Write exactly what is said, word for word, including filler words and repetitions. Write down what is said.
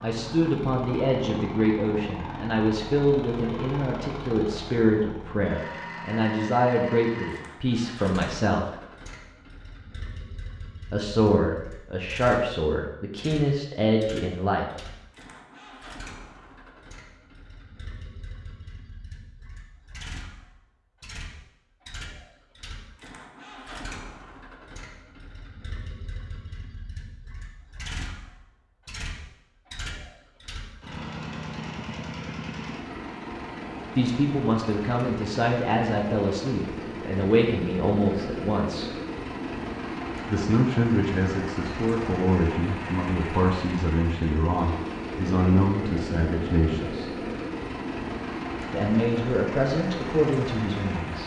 I stood upon the edge of the great ocean, and I was filled with an inarticulate spirit of prayer, and I desired greatly peace from myself. A sword, a sharp sword, the keenest edge in life. These people must have come into sight as I fell asleep, and awakened me almost at once. This notion, which has its historical origin among the Parsis of ancient Iran, is unknown to savage nations. The handmaids were present according to his means.